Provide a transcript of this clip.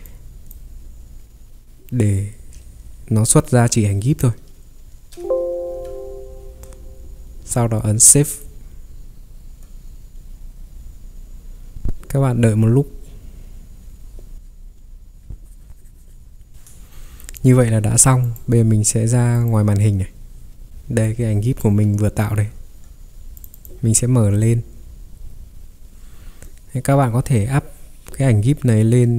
để nó xuất ra chỉ ảnh gif thôi. Sau đó ấn save. Các bạn đợi một lúc. Như vậy là đã xong. Bây giờ mình sẽ ra ngoài màn hình này. Đây cái ảnh gif của mình vừa tạo đây. Mình sẽ mở lên. Các bạn có thể up cái ảnh gif này lên